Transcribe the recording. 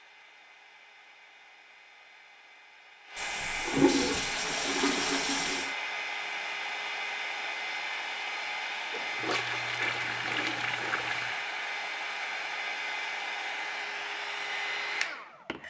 (no speech)